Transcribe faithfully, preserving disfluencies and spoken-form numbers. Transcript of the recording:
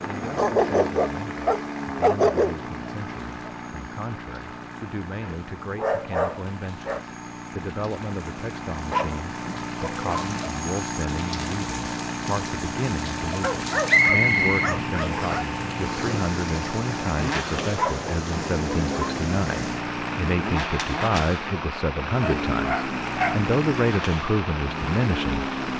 contrary, to due mainly to great mechanical invention, the development of the textile machine, for cotton and wool spinning and weaving, marked the beginning of the movement. Man's work in spinning cotton was three hundred twenty times as effective as in seventeen sixty-nine. In eighteen fifty-five, it was seven hundred times, and though the rate of improvement is diminishing,